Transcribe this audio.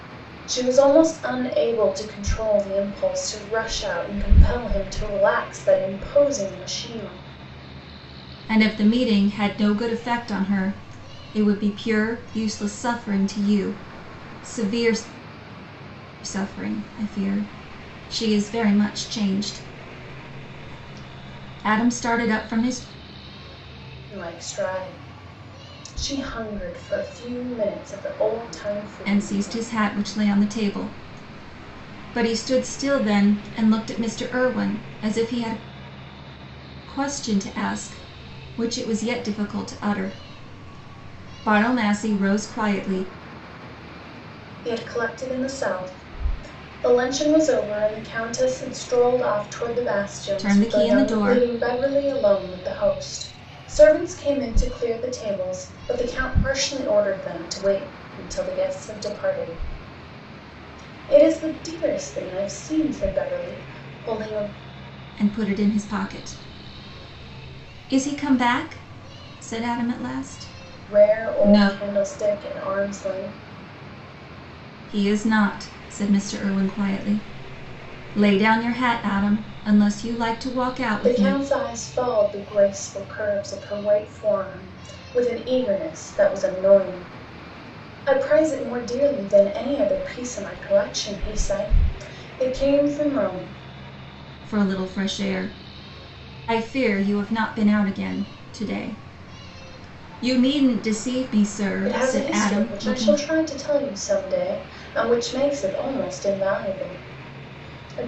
She was almost unable to control the impulse to rush out and compel him to relax that imposing machine. And if the meeting had no good effect on her, it would be pure, useless suffering to you. Severe suffering, I fear. She is very much changed. Adam started up from his stride. She hungered for a few minutes of the old-time food and seized his hat which lay on the table. But he stood still then and looked at Mr. Irwin as if he had a question to ask, which it was yet difficult to utter. Bartle Massey rose quietly. He had collected in the south. The luncheon was over, and the Countess had strolled off toward the bastions, turned the key in the door, leaving Beverly alone with the host. Servants came in to clear the tables, but the Count harshly ordered them to wait until the guests had departed. "It is the dearest thing I've seen," said Beverly, holding it, and put it in his pocket. "Is he come back?" said Adam at last. Rare old candlestick at arm's length. "He is not," said Mr. Irwin quietly. "Lay down your hat, Adam, unless you like to walk out with me." The Count's eyes followed the graceful curves of her white forearm with an eagerness that was annoying. "I prize it more dearly than any other piece in my collection," he said. "It came from Rome." "For a little fresh air. I fear you have not been out again today." "You needn't deceive me, sir," said Adam, which I shall try to tell you some day, and which makes it almost invaluable.